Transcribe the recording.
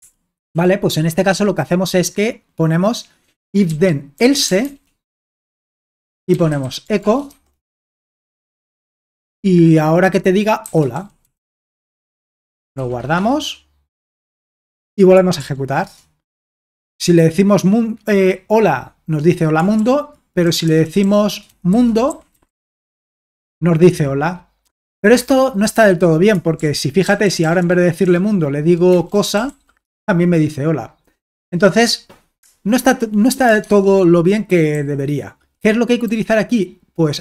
Vale, pues en este caso lo que hacemos es que ponemos if then else y ponemos echo y ahora que te diga hola. Lo guardamos y volvemos a ejecutar. Si le decimos hola, nos dice hola mundo, pero si le decimos mundo, nos dice hola. Pero esto no está del todo bien, porque si fíjate, si ahora en vez de decirle mundo le digo cosa, también me dice hola. Entonces, no está todo lo bien que debería. ¿Qué es lo que hay que utilizar aquí? Pues